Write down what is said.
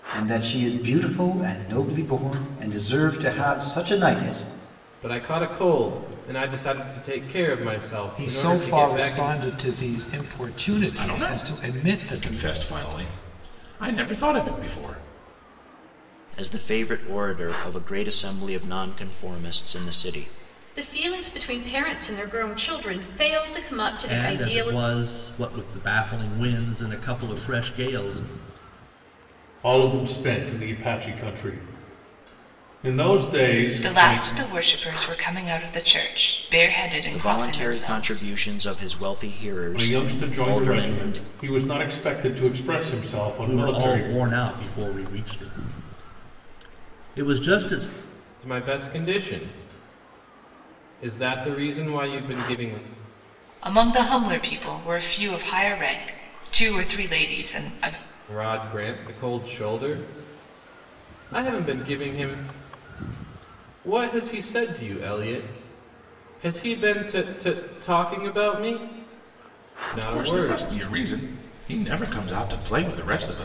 and that she is beautiful and nobly born, and deserves to have such a knight as... But I caught a cold, and I decided to take care of myself. He so far responded to these importunities as to admit that... He confessed finally. I never thought of it before. As the favorite orator of a great assembly of nonconformists in the city. The feelings between parents and their grown children failed to come up to the ideal... And as it was, what with the baffling winds and a couple of fresh gales... All of them spent in the Apache country. In those days... The last of the worshippers were coming out of the church, bareheaded and crossing themselves. The voluntary contributions of his wealthy hearers... When a youngster joined the regiment, he was not expected to express himself on military... We were all worn out before we reached it. It was just as... My best condition. Is that the reason why you've been giving them? Among the humbler people were a few of higher rank, 2 or 3 ladies, and a... Rod Grant, the cold shoulder? I haven't been giving him... What has he said to you, Elliot? Has he been talking about me? Not a word. Of course there must be a reason. He never comes out to play with the rest of us.